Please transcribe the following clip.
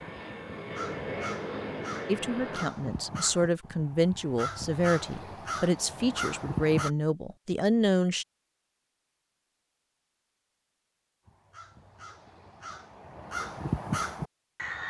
Gave to her countenance a sort of conventual severity, but its features were grave and noble. The unknown